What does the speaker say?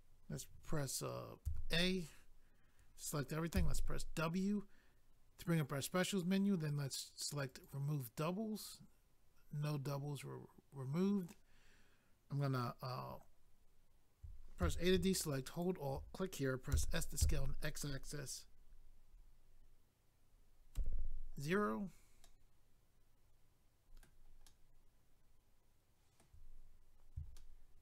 Let's press A, select everything. Let's press W to bring up our specials menu. Then let's select remove doubles. No doubles were removed. I'm gonna press A to deselect, hold Alt, click here, press S to scale on X-axis 0.